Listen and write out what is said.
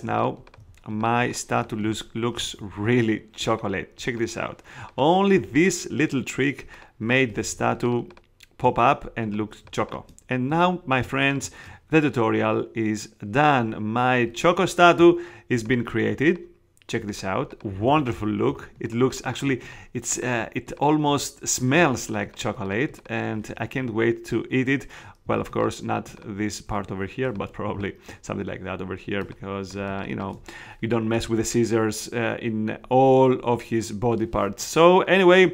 Now my statue looks really chocolate. Check this out. Only this little trick made the statue pop up and look choco. And now, my friends, the tutorial is done. My choco statue is been created. Check this out. Wonderful look. It looks actually, it almost smells like chocolate, and I can't wait to eat it. Well, of course, not this part over here, but probably something like that over here, because, you know, you don't mess with the scissors in all of his body parts. So anyway,